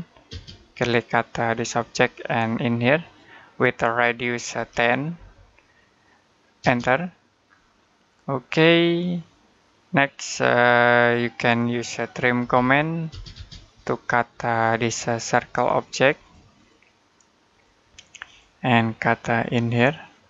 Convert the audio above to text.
Klik at this object and in here with a radius 10. Enter. Okay. Next, you can use a trim command to cut this circle object and cut in here